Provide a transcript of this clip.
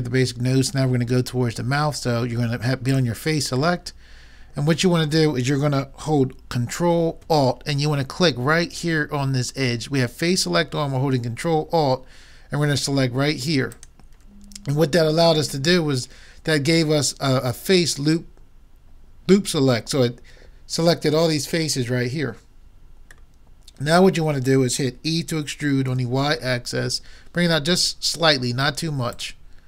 The basic nose. Now we're going to go towards the mouth. So you're going to be on your face select. And what you want to do is you're going to hold Control Alt and you want to click right here on this edge. We have face select on, we're holding Control Alt and we're going to select right here. And what that allowed us to do was that gave us a face loop select. So it selected all these faces right here. Now what you want to do is hit E to extrude on the Y axis, bring it out just slightly, not too much.